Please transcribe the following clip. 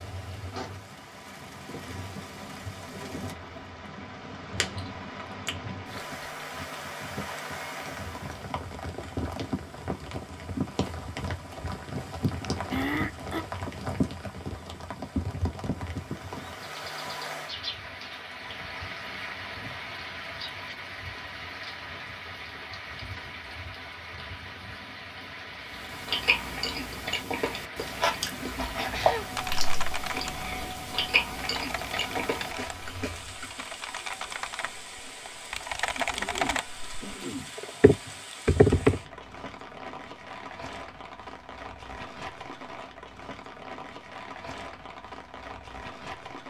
(no speech)